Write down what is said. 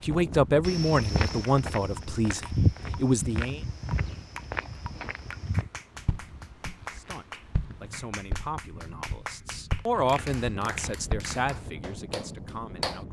She waked up every morning with the one thought of pleasing. It was the aim. Stunt, like so many popular novelists. More often than not sets their sad figures against a common and ugly